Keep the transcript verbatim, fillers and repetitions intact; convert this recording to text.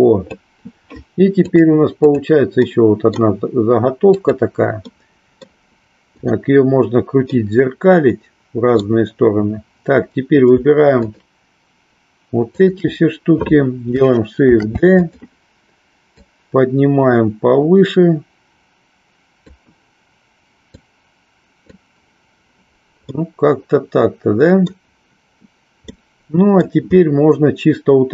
Вот. И теперь у нас получается еще вот одна заготовка такая. Так, ее можно крутить, зеркалить в разные стороны. Так, теперь выбираем вот эти все штуки. Делаем Shift-D. Поднимаем повыше. Ну, как-то так-то, да? Ну, а теперь можно чисто вот